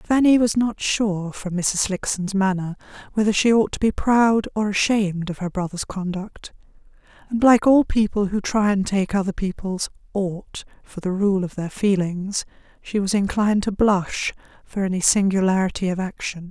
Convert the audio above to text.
Fanny was not sure, from Mrs. Slickson's manner, whether she ought to be proud or ashamed of her brother's conduct, and like all people who try and take other people's ought for the rule of their feelings, she was inclined to blush for any singularity of action.